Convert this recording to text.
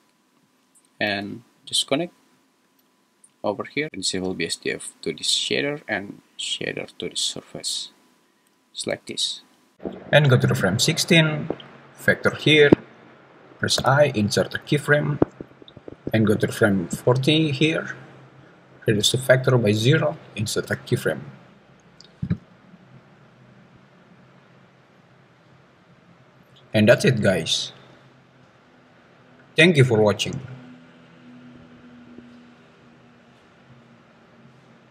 and just connect over here, disable BSDF to this shader and shader to this surface, just like this. And go to the frame 16, vector here, press I, insert the keyframe, and go to the frame 40 here, reduce the vector by 0, insert a keyframe. And that's it, guys. Thank you for watching.